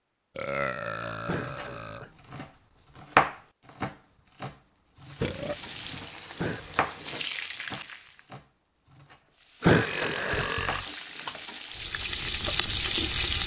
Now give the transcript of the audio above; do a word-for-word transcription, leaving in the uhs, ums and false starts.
(no speech)